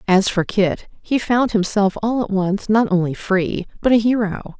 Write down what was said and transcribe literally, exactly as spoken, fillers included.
As for Kit, he found himself all at once not only free, but a hero.